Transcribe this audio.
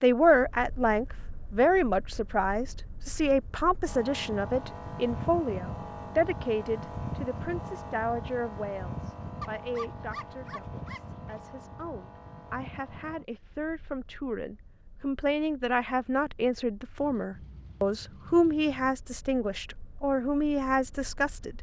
They were, at length, very much surprised to see a pompous edition of it in folio, dedicated to the Princess Dowager of Wales by a Dr. Douglas as his own. I have had a third from Turin, complaining that I have not answered the former, those whom he has distinguished or whom he has disgusted.